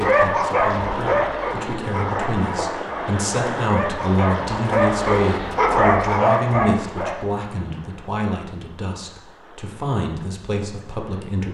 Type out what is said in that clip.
which we carry between us, and set out along a devious way through a driving mist which blackened the twilight into dusk, to find this place of public entertainment.